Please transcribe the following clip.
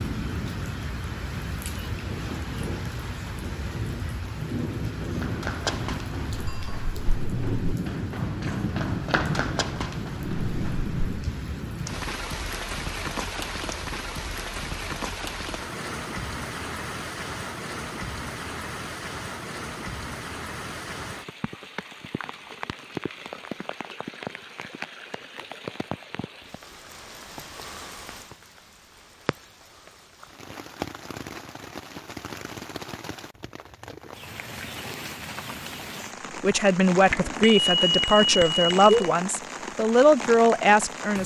which had been wet with grief at the departure of their loved ones, the little girl asked earnestly,